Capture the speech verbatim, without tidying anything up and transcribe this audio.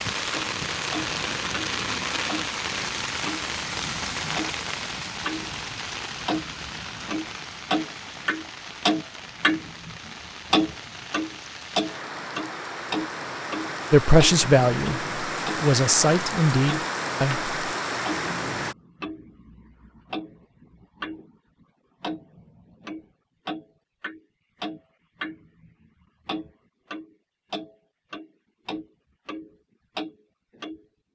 Their precious value was a sight indeed.